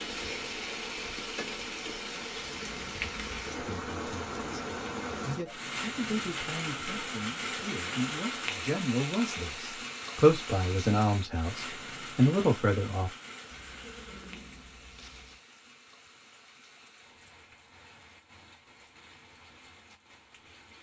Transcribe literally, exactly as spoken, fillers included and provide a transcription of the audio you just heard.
And yet, everybody carried something here. What general was this? Close by was an almshouse, and a little further off.